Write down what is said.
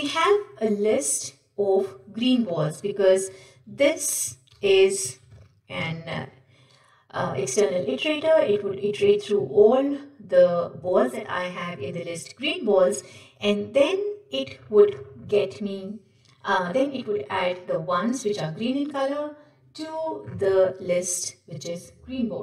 We have a list of green balls because this is an external iterator. It would iterate through all the balls that I have in the list green balls, and then it would get me, then it would add the ones which are green in color to the list which is green balls.